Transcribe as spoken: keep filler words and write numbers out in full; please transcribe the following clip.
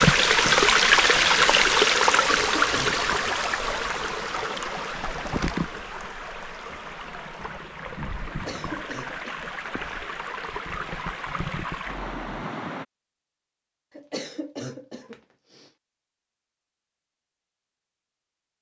(no speech)